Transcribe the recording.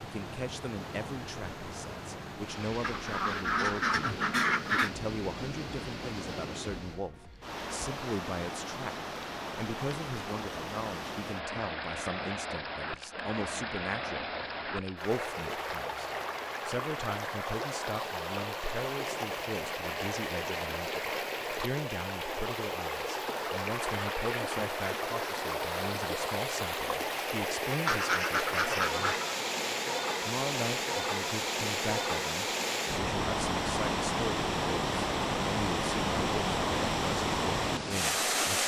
You can catch them in every trap he sets, which no other trapper in the world can do. He can tell you 100 different things about a certain wolf, simply by its track. And because of his wonderful knowledge, he can tell by some instinct that is almost supernatural when a wolf mate comes. Several times Mukoki stopped and ran perilously close to the dizzy edge of the mountain, peering down with critical eyes. And once when he pulled himself back cautiously by means of a small sapling, he explained his interest by saying, "Tomorrow night, if Mukoki comes back by then, we shall have some exciting stories in the woods, and we will see my wolves again as he will win."